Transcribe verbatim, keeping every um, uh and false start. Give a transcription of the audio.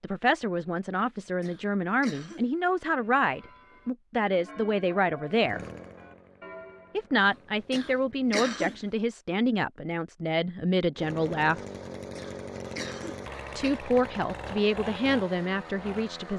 The professor was once an officer in the German army, and he knows how to ride. That is, the way they ride over there. If not, I think there will be no objection to his standing up, announced Ned, amid a general laugh. Too poor health to be able to handle them after he reached a position